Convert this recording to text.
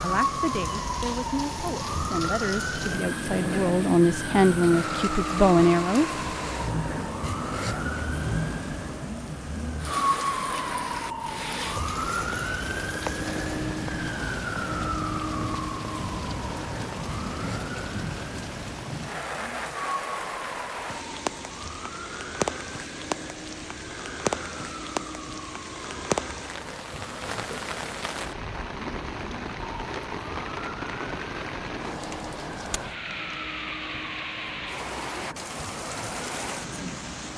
Lackadays, there was no hope. And letters to the outside world on this handling of Cupid's bow and arrows.